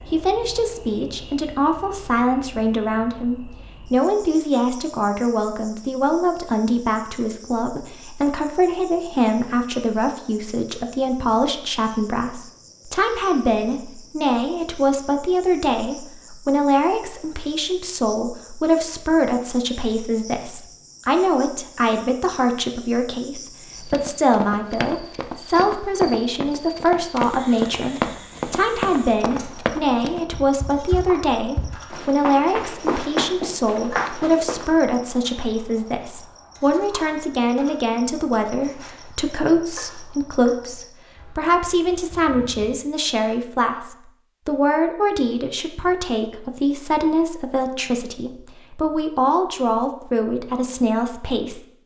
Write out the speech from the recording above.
He finished his speech, and an awful silence reigned around him. No enthusiastic ardor welcomed the well-loved Undie back to his club and comforted him after the rough usage of the unpolished Chaffanbrass. Time had been, nay, it was but the other day, when Alaric's impatient soul would have spurred at such a pace as this. I know it, I admit the hardship of your case, but still, my Bill, self-preservation is the first law of nature. Time had been, nay, it was but the other day, when Alaric's impatient soul would have spurred at such a pace as this. One returns again and again to the weather, to coats and cloaks, perhaps even to sandwiches in the sherry flask. The word or deed should partake of the suddenness of electricity, but we all drawl through it at a snail's pace.